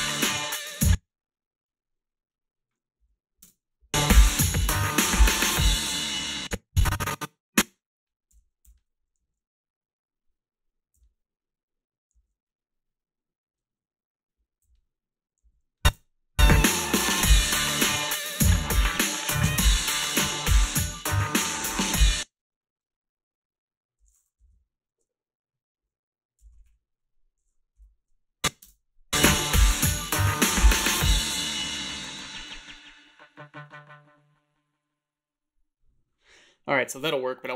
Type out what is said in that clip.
All right, so that'll work, but